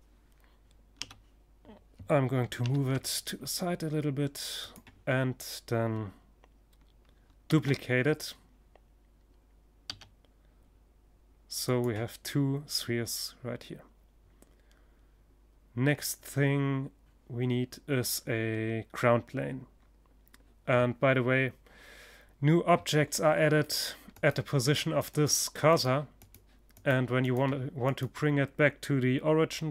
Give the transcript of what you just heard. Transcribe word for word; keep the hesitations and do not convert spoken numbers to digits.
I'm going to move it to the side a little bit and then duplicate it. So we have two spheres right here. Next thing we need is a ground plane. And by the way, new objects are added at the position of this cursor. And when you want to, want to bring it back to the origin